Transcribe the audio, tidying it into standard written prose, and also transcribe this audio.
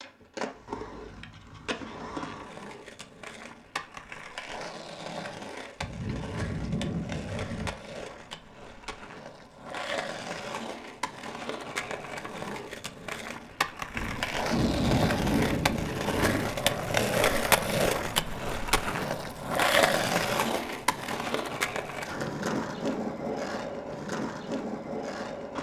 (no speech)